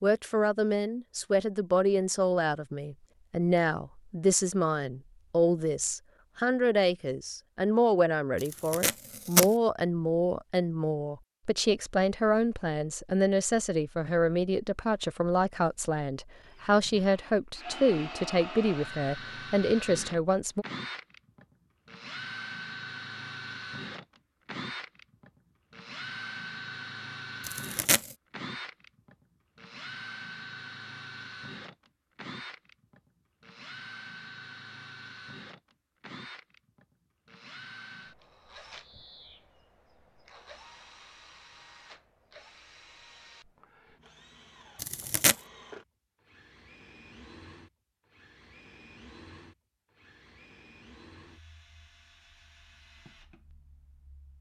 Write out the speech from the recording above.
worked for other men, sweated the body and soul out of me. And now, this is mine. All this. 100 acres. And more when I'm ready for it. More and more and more. But she explained her own plans and the necessity for her immediate departure from Leichhardt's land. How she had hoped, too, to take Biddy with her and interest her once more.